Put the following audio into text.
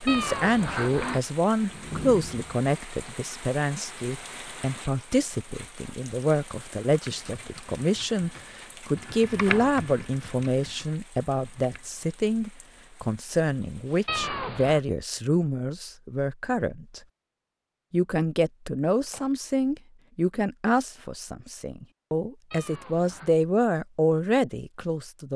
Prince Andrew, as one closely connected with Speransky and participating in the work of the Legislative Commission, could give reliable information about that sitting, concerning which various rumors were current. You can get to know something, you can ask for something, or as it was, they were already close to the